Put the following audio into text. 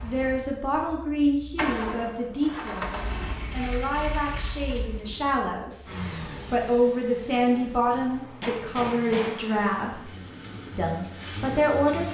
There is a bottle green hue above the deep water, and a lilac shade in the shallows, but over the sandy bottom the color is drab. But their orders